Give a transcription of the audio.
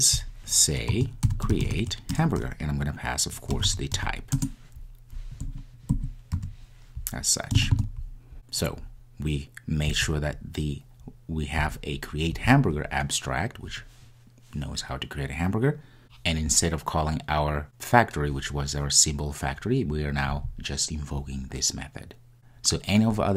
say create hamburger, and I'm going to pass, of course, the type as such. So we made sure that we have a create hamburger abstract, which knows how to create a hamburger. And instead of calling our factory, which was our symbol factory, we are now just invoking this method. So any of